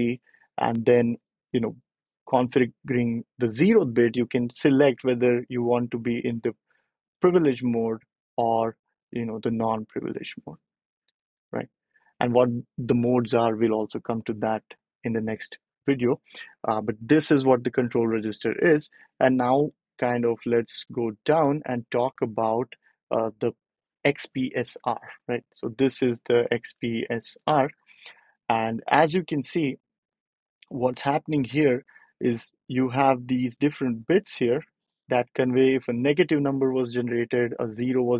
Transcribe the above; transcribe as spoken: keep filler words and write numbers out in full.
and then, you know, configuring the zeroth bit, you can select whether you want to be in the privilege mode or, you know, the non-privilege mode, right? And what the modes are, we'll also come to that in the next video. Uh, but this is what the control register is. And now kind of let's go down and talk about uh, the X P S R, right? So this is the X P S R. And as you can see, what's happening here is you have these different bits here that convey if a negative number was generated, a zero was